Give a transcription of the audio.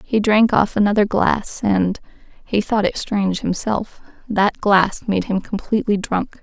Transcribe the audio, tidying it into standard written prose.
He drank off another glass, and he thought it strange himself. That glass made him completely drunk.